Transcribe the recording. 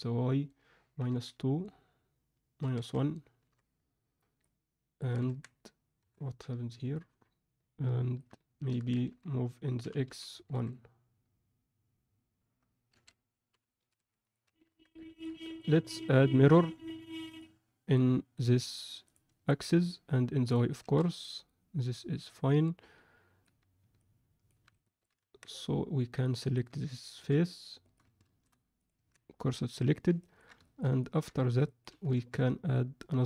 y -2 -1 and what happens here, and maybe move in the x1. Let's add mirror in this axis and in the y, of course. This is fine. So we can select this face, of course it's selected, and after that we can add another